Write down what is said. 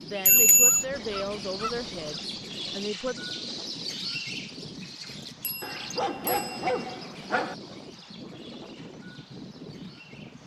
Then they put their veils over their heads, and they put...